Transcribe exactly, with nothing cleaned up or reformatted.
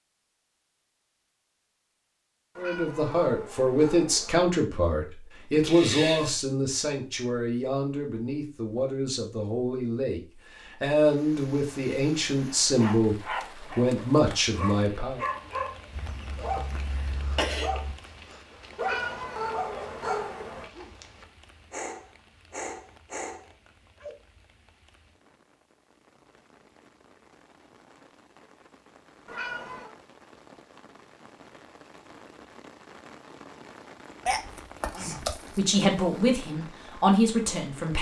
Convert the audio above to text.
Of the heart, for with its counterpart it was lost in the sanctuary yonder beneath the waters of the holy lake, and with the ancient symbol went much of my power. Which he had brought with him on his return from